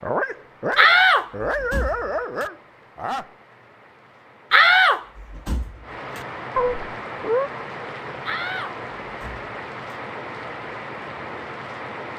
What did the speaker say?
(no speech)